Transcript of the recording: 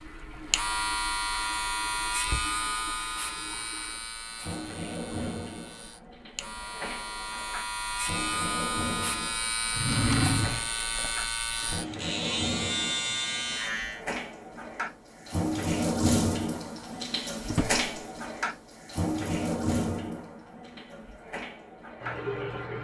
(no speech)